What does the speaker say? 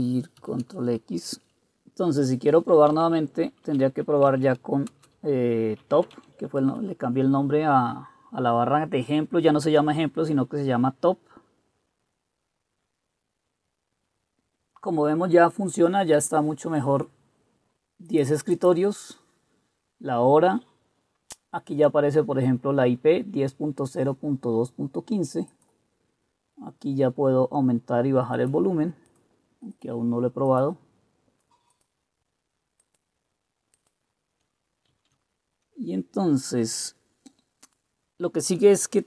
Control X. Entonces si quiero probar nuevamente tendría que probar ya con top, que fue le cambié el nombre a la barra de ejemplo. Ya no se llama ejemplo sino que se llama top. Como vemos ya funciona, ya está mucho mejor. 10 escritorios, la hora, aquí ya aparece por ejemplo la IP 10.0.2.15. Aquí ya puedo aumentar y bajar el volumen, que aún no lo he probado. Y entonces lo que sigue es que